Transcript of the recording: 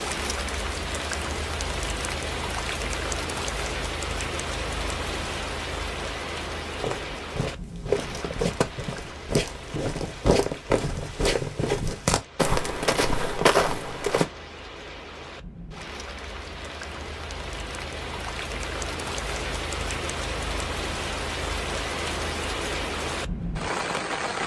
(no speech)